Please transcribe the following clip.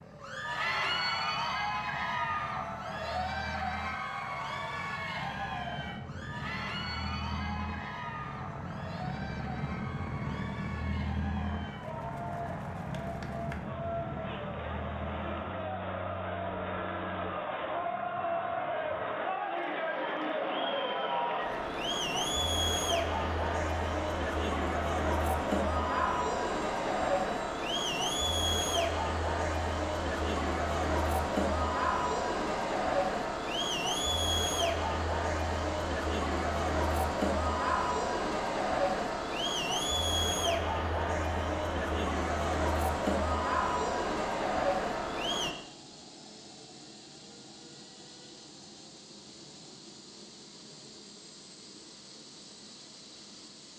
(no speech)